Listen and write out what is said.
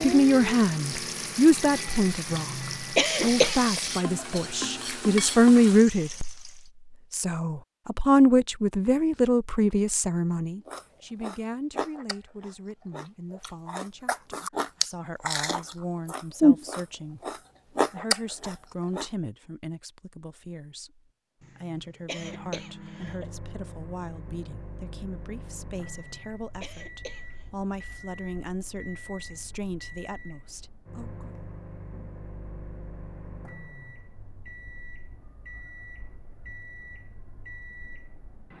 Give me your hand. Use that pointed rock. Hold fast by this bush. It is firmly rooted. So, upon which, with very little previous ceremony, she began to relate what is written in the following chapter. I saw her eyes worn from self-searching. I heard her step grown timid from inexplicable fears. I entered her very heart and heard its pitiful, wild beating. There came a brief space of terrible effort. All my fluttering, uncertain forces strained to the utmost. Oh, God.